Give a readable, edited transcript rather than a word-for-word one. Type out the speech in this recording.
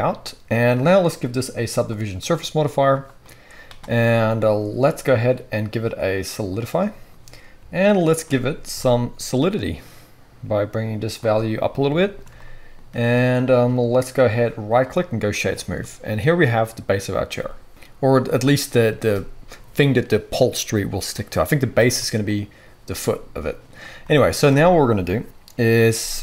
out. And now let's give this a subdivision surface modifier. And let's go ahead and give it a solidify. And let's give it some solidity by bringing this value up a little bit. And let's go ahead, right click and go shade smooth. And here we have the base of our chair, or at least the thing that the upholstery will stick to. I think the base is going to be the foot of it. Anyway, so now what we're going to do is